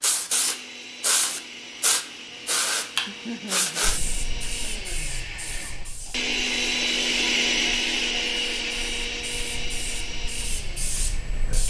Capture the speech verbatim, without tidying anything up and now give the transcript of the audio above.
(no speech)